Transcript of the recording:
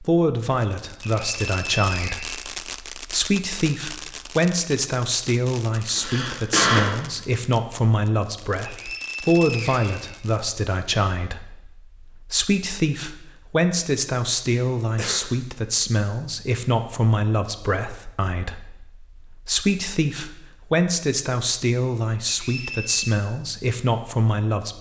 Forward, violet, thus did I chide. Sweet thief, whence didst thou steal thy sweet that smells, if not from my love's breath? Forward, violet, thus did I chide. Sweet thief, whence didst thou steal thy sweet that smells, if not from my love's breath? Sweet thief, whence didst thou steal thy sweet that smells, if not from my love's breath?